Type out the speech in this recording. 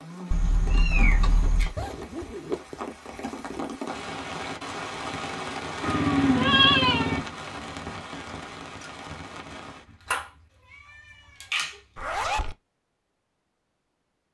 (no speech)